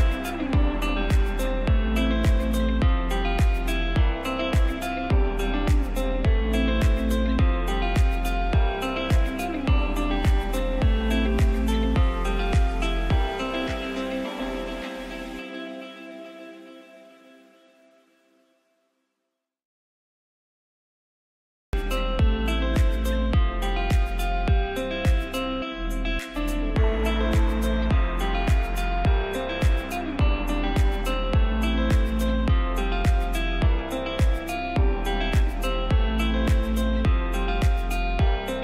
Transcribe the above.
(no speech)